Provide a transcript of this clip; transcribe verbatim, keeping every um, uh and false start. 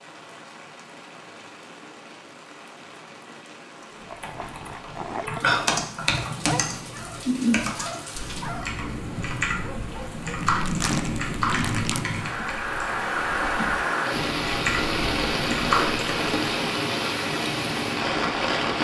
(no speech)